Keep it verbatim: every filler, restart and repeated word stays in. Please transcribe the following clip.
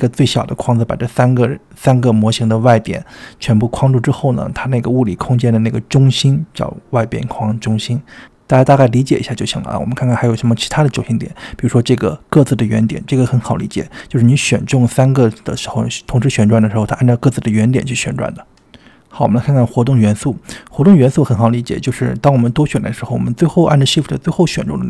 个最小的框子把这三个三个模型的外点全部框住之后呢，它那个物理空间的那个中心叫外边框中心，大家大概理解一下就行了啊。我们看看还有什么其他的轴心点，比如说这个各自的原点，这个很好理解，就是你选中三个的时候，同时旋转的时候，它按照各自的原点去旋转的。好，我们来看看活动元素。活动元素很好理解，就是当我们多选的时候，我们最后按照 Shift 最后选中的